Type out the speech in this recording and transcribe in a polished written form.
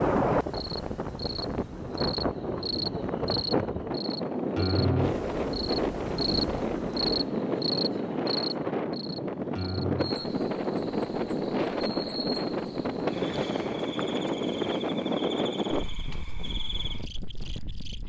(no speech)